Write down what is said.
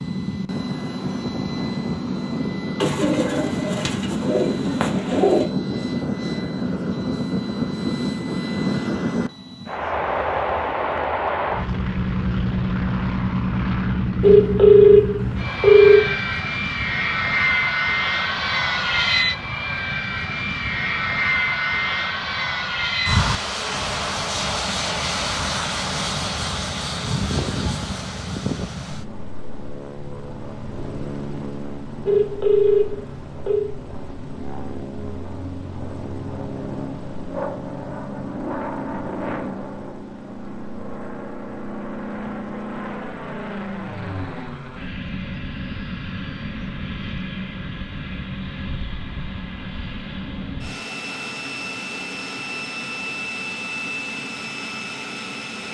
(no speech)